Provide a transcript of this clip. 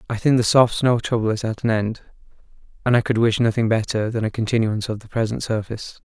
I think the soft snow trouble is at an end, and I could wish nothing better than a continuance of the present surface.